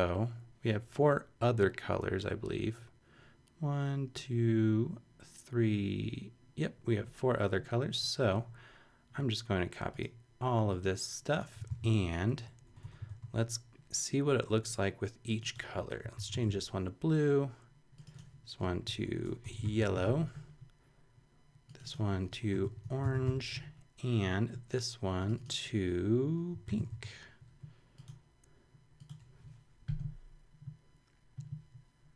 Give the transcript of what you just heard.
So we have 4 other colors, I believe. 1, 2, 3. Yep, we have 4 other colors. So I'm just going to copy all of this stuff and let's see what it looks like with each color. Let's change this one to blue, this one to yellow, this one to orange, and this one to pink.